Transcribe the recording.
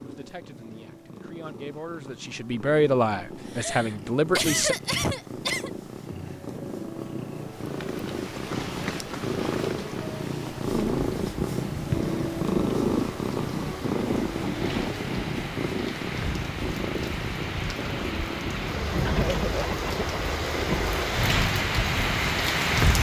was detected in the act, and Creon gave orders that she should be buried alive, as having deliberately